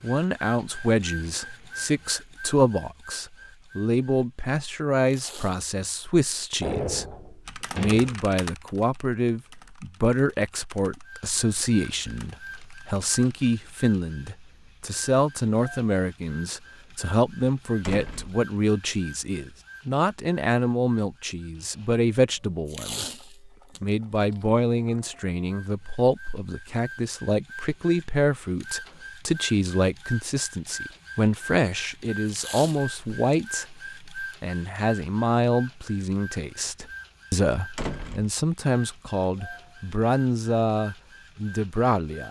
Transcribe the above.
1 ounce wedges, 6 to a box, labeled pasteurized processed Swiss cheese, made by the Cooperative Butter Export Association, Helsinki, Finland, to sell to North Americans to help them forget what real cheese is. Not an animal milk cheese, but a vegetable one, made by boiling and straining the pulp of the cactus-like prickly pear fruit to cheese-like consistency. When fresh, it is almost white and has a mild, pleasing taste. And sometimes called Branza de Braglia.